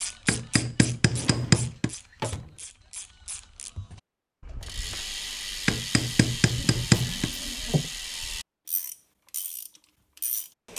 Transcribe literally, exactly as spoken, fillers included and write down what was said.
(no speech)